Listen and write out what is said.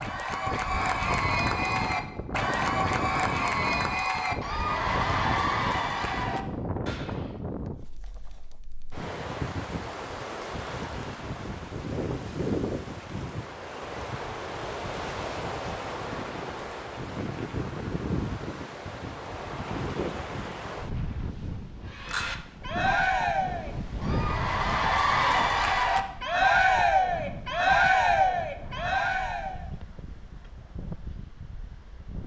(no speech)